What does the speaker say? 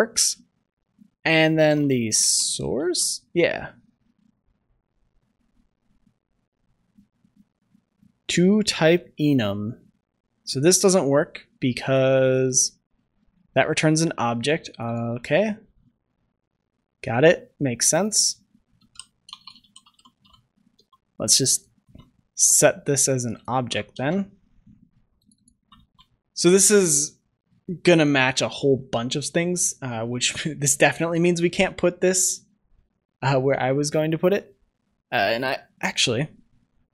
works. And then the source? Yeah. 2 type enum. So this doesn't work because that returns an object. Okay. Got it. Makes sense. Let's just set this as an object then. So this is gonna match a whole bunch of things, which this definitely means we can't put this where I was going to put it. And I actually,